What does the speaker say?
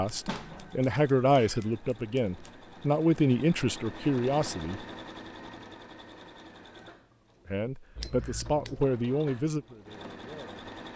and the haggard eyes had looked up again, not with any interest or curiosity, but the spot where the only visitor